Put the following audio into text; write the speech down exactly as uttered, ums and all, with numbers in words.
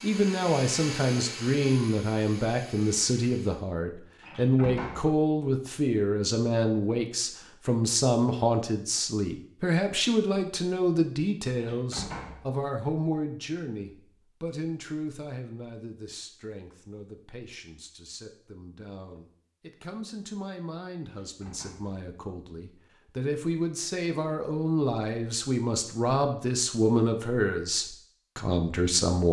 Even now I sometimes dream that I am back in the city of the heart, and wake cold with fear as a man wakes from some haunted sleep. Perhaps you would like to know the details of our homeward journey, but in truth I have neither the strength nor the patience to set them down. It comes into my mind, husband, said Maya coldly, that if we would save our own lives, we must rob this woman of hers. Calmed her somewhat.